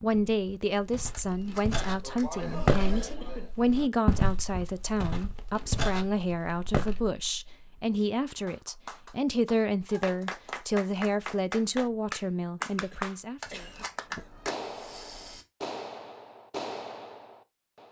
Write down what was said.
One day the eldest son went out hunting, and when he got outside the town, up sprang a hare out of a bush, and he after it, and hither and thither, till the hare fled into a water-mill, and the prince after it.